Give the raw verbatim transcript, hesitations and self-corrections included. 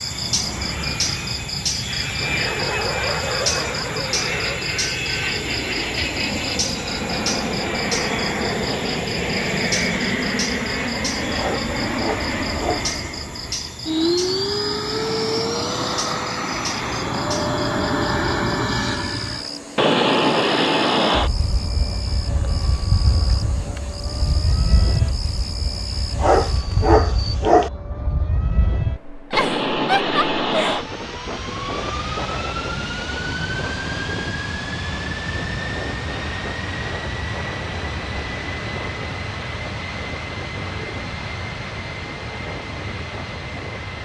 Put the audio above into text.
(no speech)